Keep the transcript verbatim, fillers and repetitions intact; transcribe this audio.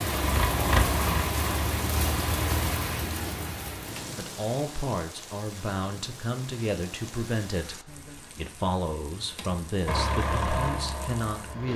But all parts are bound to come together to prevent it. It follows from this that the police cannot really